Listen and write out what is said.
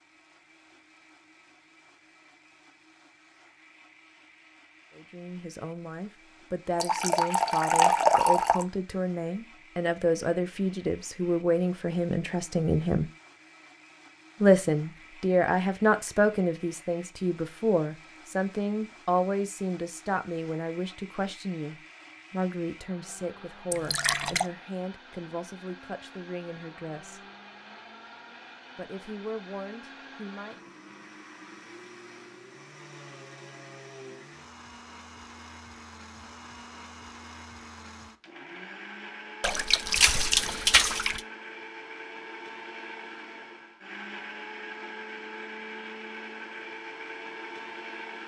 Waging his own life, but that of Suzanne's father, the old Comte de Tournay, and of those other fugitives who were waiting for him and trusting in him. Listen, dear, I have not spoken of these things to you before. Something always seemed to stop me when I wished to question you. Marguerite turned sick with horror, and her hand convulsively clutched the ring in her dress. But if he were warned, he might...